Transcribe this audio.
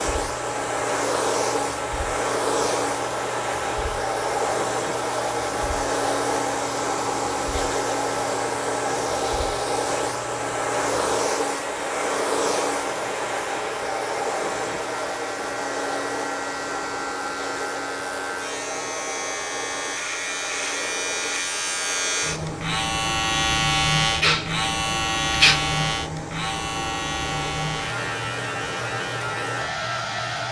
(no speech)